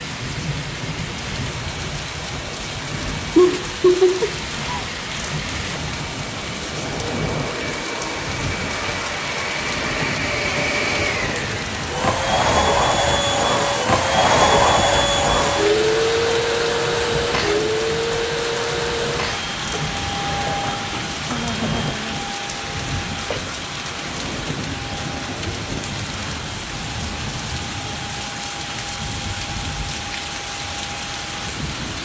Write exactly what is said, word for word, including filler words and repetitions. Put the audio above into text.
(no speech)